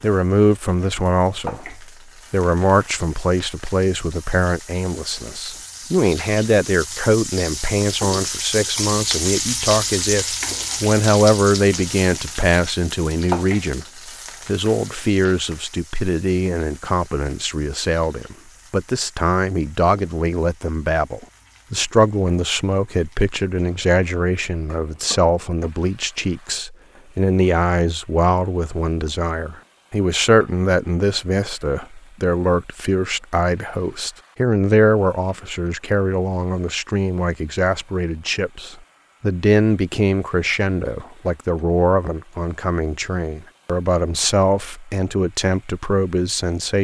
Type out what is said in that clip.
They were moved from this one also. They were marched from place to place with apparent aimlessness. You ain't had that there coat and them pants on for 6 months, and yet you talk as if... When, however, they began to pass into a new region, his old fears of stupidity and incompetence reassailed him. But this time he doggedly let them babble. The struggle in the smoke had pictured an exaggeration of itself in the bleached cheeks and in the eyes wild with one desire. He was certain that in this vista there lurked fierce-eyed hosts. Here and there were officers carried along on the stream like exasperated ships. The din became crescendo, like the roar of an oncoming train. About himself, and to attempt to probe his sensations.